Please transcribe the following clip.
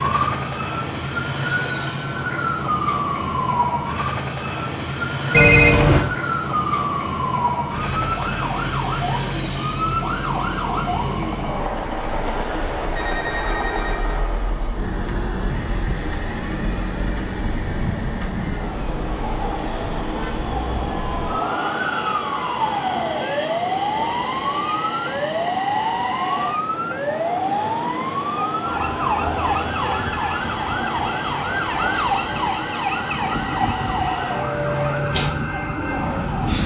(no speech)